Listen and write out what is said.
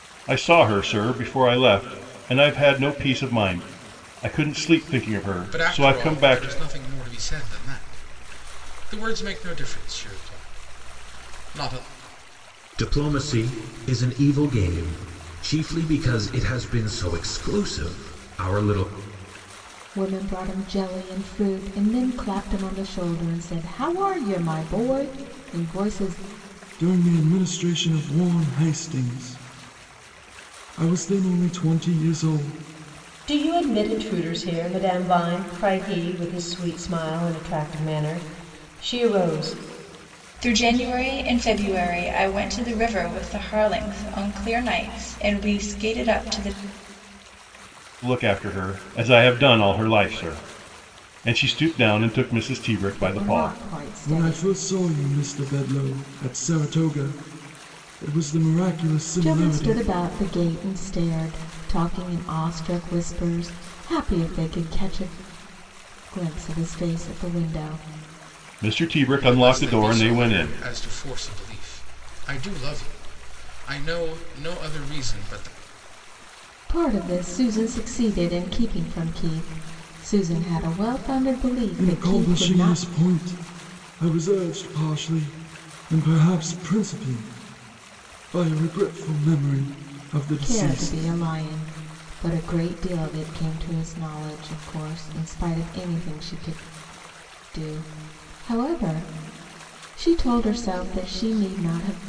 I saw her, sir, before I left, and I've had no peace of mind. I couldn't sleep thinking of her, so I've come back. There's nothing more to be said than that. The words make no difference, she replied. Not at all. Diplomacy is an evil game, chiefly because it has been so exclusive. Our little women brought him jelly and fruit, and then clapped him on the shoulder and said, "How are you, my boy?" And voices, "During the administration of Warren Hastings. I was then only 20 years old." "Do you admit intruders here, Madame Vine?" cried he, with his sweet smile and attractive manner. She arose. "Through January and February I went to the river with the Harlings on clear nights, and we skated up to the..." "Look after her, as I have done all her life, sir." And she stooped down and took Mrs. Tebrick by the paw. "When I first saw you, Mr. Bedloe, at Saratoga, it was the miraculous similarity." Children stood about the gate and stared, talking in awestruck whispers, happy if they could catch a glimpse of his face at the window. Mr. Tebrick unlocked the door and they went in. "As to force of belief, I do love you. I know no other reason but that." Part of this Susan succeeded in keeping from Keith. Susan had a well-founded belief that Keith would not... In accomplishing this point, I was urged partially, and perhaps principally, by a regretful memory of the deceased. Cared to be a lion, but a great deal of it came to his knowledge, of course, in spite of anything she could do. However, she told herself that she need not have